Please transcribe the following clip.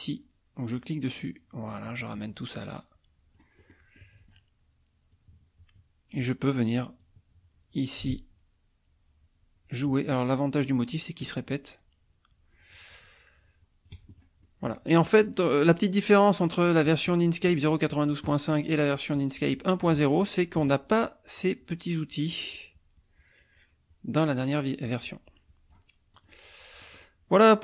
ici. Donc je clique dessus, voilà, je ramène tout ça là. Et je peux venir ici jouer. Alors l'avantage du motif, c'est qu'il se répète. Voilà. Et en fait, la petite différence entre la version d'Inkscape 0.92.5 et la version d'Inkscape 1.0, c'est qu'on n'a pas ces petits outils dans la dernière version. Voilà.